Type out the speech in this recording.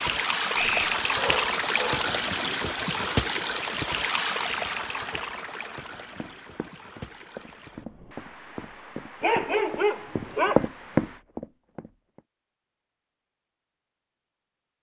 (no speech)